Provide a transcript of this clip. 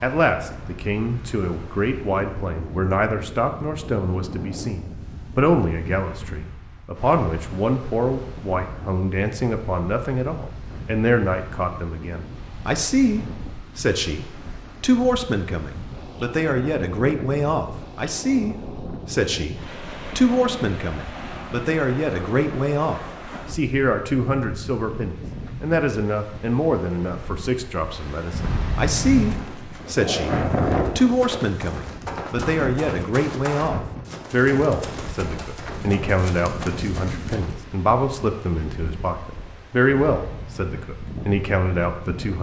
At last they came to a great wide plain, where neither stock nor stone was to be seen, but only a gallows tree, upon which one poor wight hung dancing upon nothing at all. And their knight caught them again. "I see," said she, "2 horsemen coming, but they are yet a great way off." "I see," said she, "2 horsemen coming, but they are yet a great way off." "See, here are 200 silver pennies, and that is enough, and more than enough, for 6 drops of medicine." "I see," said she, "2 horsemen coming, but they are yet a great way off." "Very well," said the cook, and he counted out the 200 pennies, and Babo slipped them into his pocket. "Very well," said the cook, and he counted out the 200